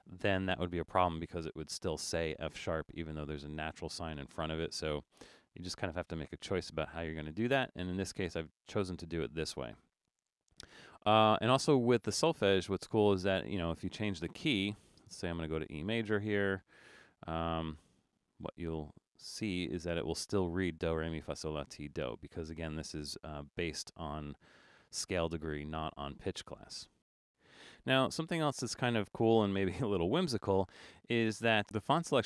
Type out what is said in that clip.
then that would be a problem because it would still say F sharp even though there's a natural sign in front of it. So you just kind of have to make a choice about how you're going to do that. And in this case, I've chosen to do it this way. And also with the solfege, what's cool is that, you know, if you change the key, let's say I'm going to go to E major here, what you'll see is that it will still read do, re, mi, fa, sol, la, ti, do, because again, this is based on scale degree, not on pitch class. Now, something else that's kind of cool and maybe a little whimsical is that the font selection